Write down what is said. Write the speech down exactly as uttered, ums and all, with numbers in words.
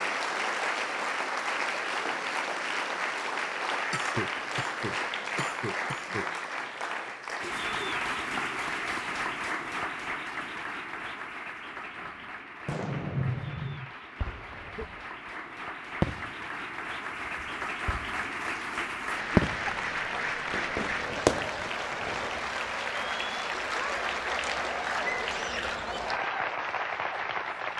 (no speech)